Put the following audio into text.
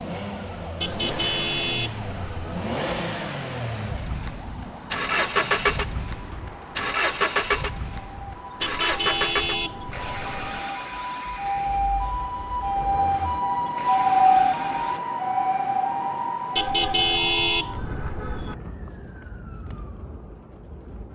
(no speech)